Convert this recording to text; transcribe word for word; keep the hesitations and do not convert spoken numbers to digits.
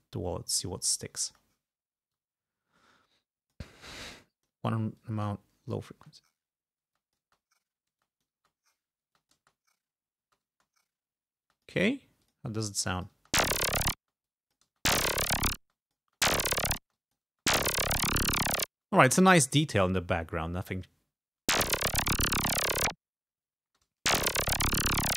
the wallet, see what sticks. One amount, low frequency. Okay, how does it sound? All right, it's a nice detail in the background, nothing.